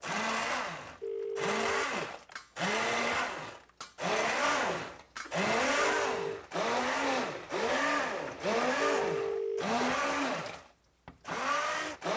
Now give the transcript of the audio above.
(no speech)